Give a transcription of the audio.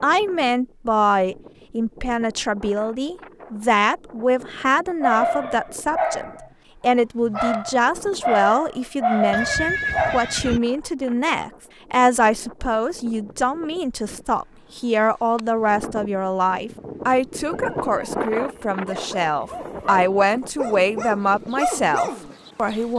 I meant by impenetrability that we've had enough of that subject, and it would be just as well if you'd mention what you mean to do next, as I suppose you don't mean to stop here all the rest of your life. I took a corkscrew from the shelf. I went to wake them up myself, for he